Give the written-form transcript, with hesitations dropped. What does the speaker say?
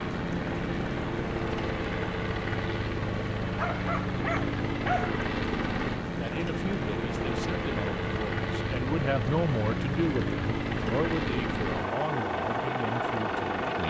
And in a few days they sent him out of doors, and would have no more to do with him, nor would they for a long while bring in food to eat.